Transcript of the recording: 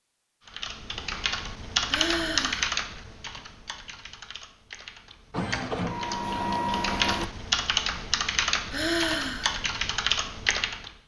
(no speech)